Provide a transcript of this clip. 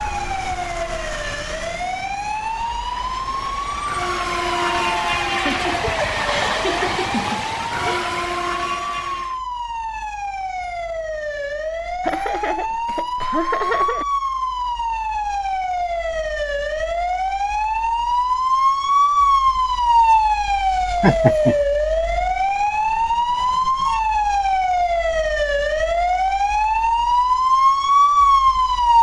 (no speech)